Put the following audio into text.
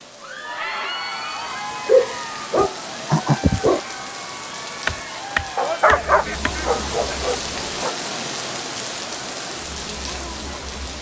(no speech)